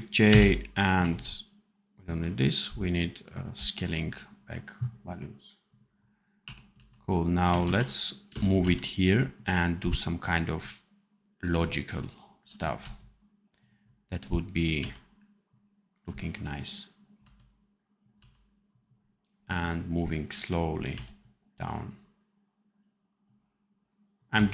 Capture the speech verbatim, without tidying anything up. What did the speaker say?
J, and we don't need this. We need uh, scaling back values. Cool. Now let's move it here and do some kind of logical stuff. That would be looking nice. And moving slowly down.